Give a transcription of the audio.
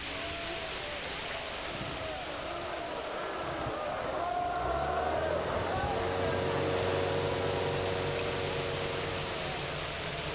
(no speech)